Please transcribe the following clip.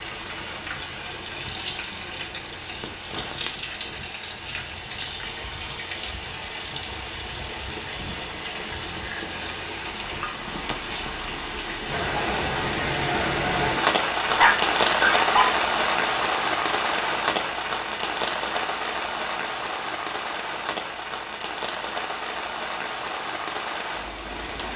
(no speech)